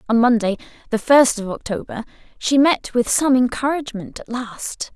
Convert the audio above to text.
On Monday, the 1st of October, she met with some encouragement at last.